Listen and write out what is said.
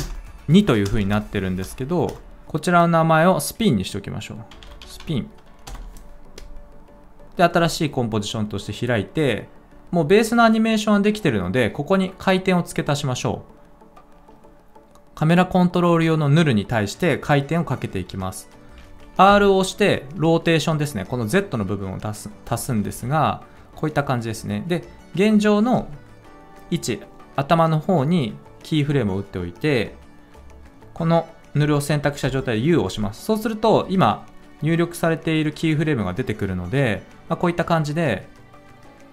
2という風になってるんですけど、こちらの名前をスピンにしておきましょう。スピン。で、新しいコンポジションとして開いて、もうベースのアニメーションはできてるので、ここに回転を付け足しましょう。カメラコントロール用のヌルに対して回転をかけていきます。R を押してローテーションですね。この Z の部分を足すんですが、こういった感じですね。で、現状の位置、頭の方にキーフレームを打っておいて、このヌルを選択した状態で U を押します。そうすると、今入力されているキーフレームが出てくるので、こういった感じで